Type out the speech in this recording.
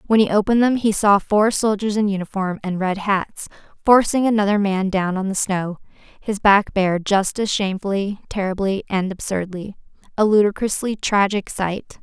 When he opened them, he saw 4 soldiers in uniform and red hats, forcing another man down on the snow, his back bare just as shamefully, terribly, and absurdly. A ludicrously tragic sight.